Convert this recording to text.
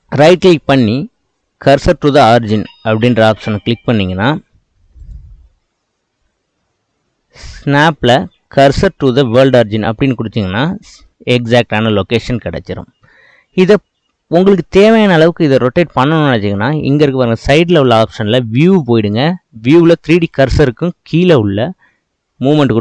Right click பண்ணி cursor to the origin அப்படின்ற ஆப்ஷனை கிளிக் பண்ணிங்கன்னா ஸ்னாப்பில் cursor to the world origin அப்படின்னு கொடுத்தீங்கன்னா எக்ஸாக்டான லொக்கேஷன் கிடச்சிரும். இதை உங்களுக்கு தேவையான அளவுக்கு இதை ரொட்டேட் பண்ணணும்னு வச்சிங்கன்னா இங்கே இருக்க பாருங்கள் சைடில் உள்ள ஆப்ஷனில் வியூ போயிடுங்க. வியூவில் 3D கர்சருக்கும் கீழே உள்ள மூமெண்ட்